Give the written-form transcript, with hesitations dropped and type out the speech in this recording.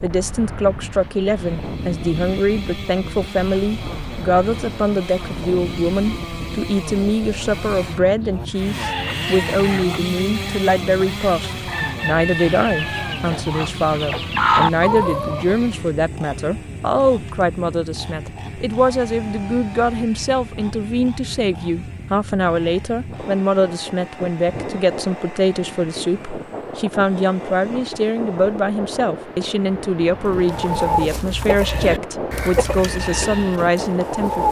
The distant clock struck 11 as the hungry but thankful family gathered upon the deck of the old woman to eat a meager supper of bread and cheese with only the moon to light their repast. "Neither did I," answered his father, "and neither did the Germans for that matter." "Oh," cried Mother de Smet, "it was as if the good God himself intervened to save you." Half an hour later, when Mother de Smet went back to get some potatoes for the soup, she found Jan proudly steering the boat by himself. Into the upper regions of the atmosphere is checked, which causes a sudden rise in the temperature.